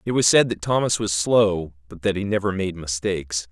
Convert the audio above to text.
It was said that Thomas was slow, but that he never made mistakes.